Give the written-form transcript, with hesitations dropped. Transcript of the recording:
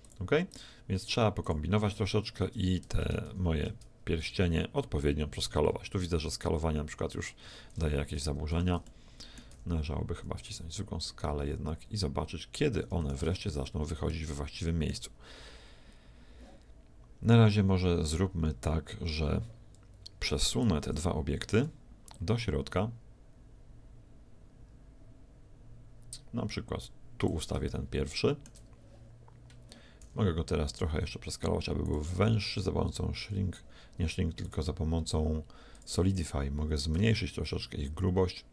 Ok? Więc trzeba pokombinować troszeczkę i te moje pierścienie odpowiednio przeskalować. Tu widzę, że skalowanie na przykład już daje jakieś zaburzenia. Należałoby chyba wcisnąć zwykłą skalę jednak i zobaczyć, kiedy one wreszcie zaczną wychodzić we właściwym miejscu. Na razie może zróbmy tak, że przesunę te dwa obiekty do środka. Na przykład tu ustawię ten pierwszy. Mogę go teraz trochę jeszcze przeskalować, aby był węższy za pomocą shrink, nie shrink, tylko za pomocą solidify. Mogę zmniejszyć troszeczkę ich grubość,